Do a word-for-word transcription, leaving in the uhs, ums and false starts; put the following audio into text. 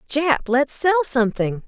Jap, let's sell something.